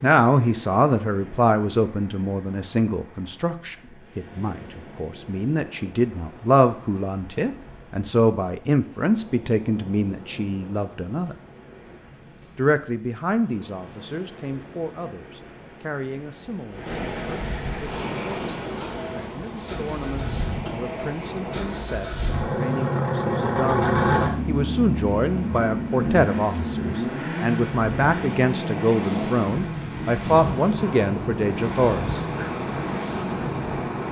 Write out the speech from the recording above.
Now he saw that her reply was open to more than a single construction. It might, of course, mean that she did not love Kulan Tith, and so by inference be taken to mean that she loved another. Directly behind these officers came 4 others, carrying a similar sabre, with magnificent ornaments of a prince and princess of the reigning house of Zidane. He was soon joined by a quartet of officers, and with my back against a golden throne, I fought once again for Dejah Thoris.